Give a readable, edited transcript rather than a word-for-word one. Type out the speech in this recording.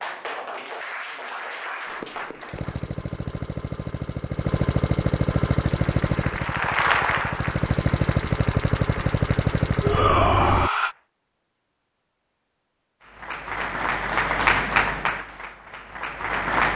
(no speech)